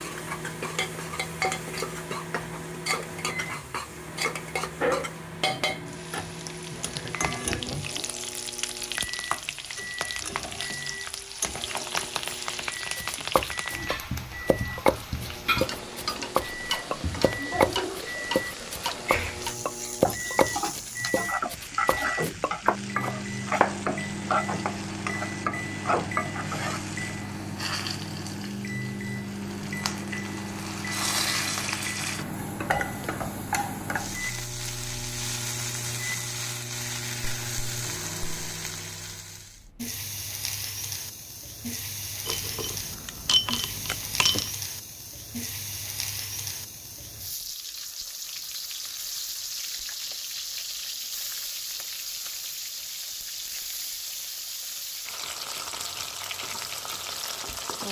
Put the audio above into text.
(no speech)